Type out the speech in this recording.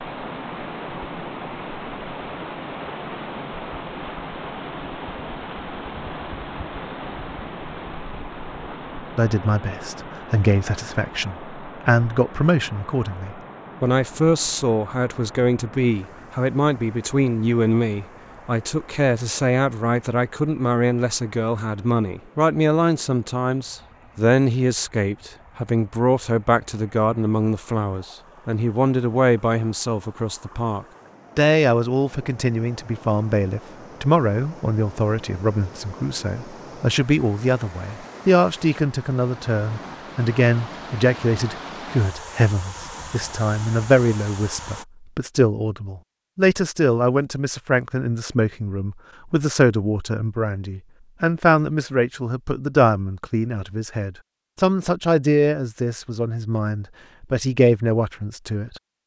I did my best and gave satisfaction, and got promotion accordingly. When I first saw how it was going to be, how it might be between you and me, I took care to say outright that I couldn't marry unless a girl had money. Write me a line sometimes. Then he escaped, having brought her back to the garden among the flowers, and he wandered away by himself across the park. Today I was all for continuing to be farm bailiff. Tomorrow, on the authority of Robinson Crusoe, I should be all the other way. The Archdeacon took another turn, and again ejaculated, "Good heavens," this time in a very low whisper, but still audible. Later still, I went to Mr. Franklin in the smoking-room with the soda-water and brandy, and found that Miss Rachel had put the diamond clean out of his head. Some such idea as this was on his mind, but he gave no utterance to it.